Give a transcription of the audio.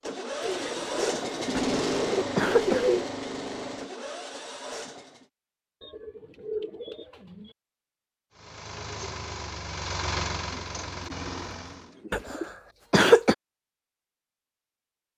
(no speech)